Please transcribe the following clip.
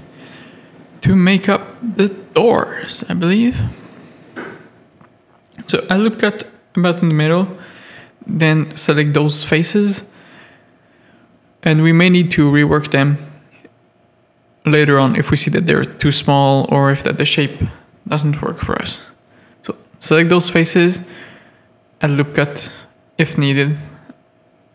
to make up the doors, I believe. So I loop cut about in the middle, then select those faces, and we may need to rework them later on if we see that they're too small or if that the shape doesn't work for us. So select those faces and loop cut if needed.